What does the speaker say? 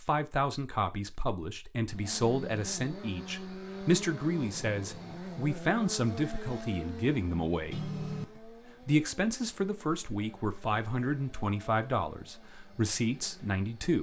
5,000 copies published and to be sold at 1 cent each, Mr. Greeley says, "We found some difficulty in giving them away." The expenses for the first week were $525, receipts $92.